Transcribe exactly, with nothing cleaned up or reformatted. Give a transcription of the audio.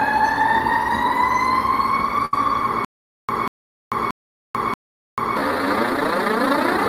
(no speech)